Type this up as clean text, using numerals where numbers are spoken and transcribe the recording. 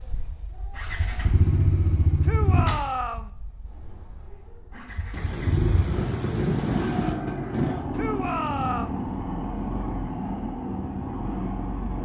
(no speech)